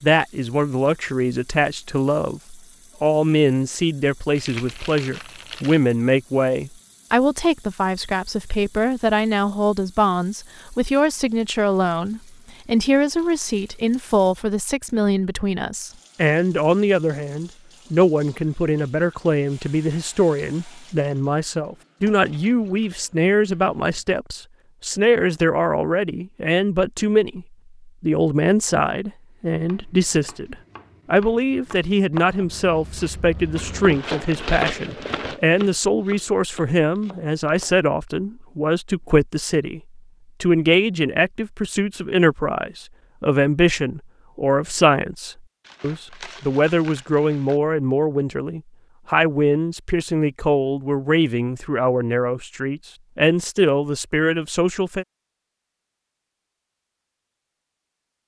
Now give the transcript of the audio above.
That is one of the luxuries attached to love. All men cede their places with pleasure. Women make way. I will take the 5 scraps of paper that I now hold as bonds, with your signature alone. And here is a receipt in full for the $6 million between us. And, on the other hand, no one can put in a better claim to be the historian than myself. Do not you weave snares about my steps? Snares there are already, and but too many. The old man sighed, and desisted. I believe that he had not himself suspected the strength of his passion, and the sole resource for him, as I said often, was to quit the city, to engage in active pursuits of enterprise, of ambition, or of science. The weather was growing more and more winterly. High winds, piercingly cold, were raving through our narrow streets, and still the spirit of social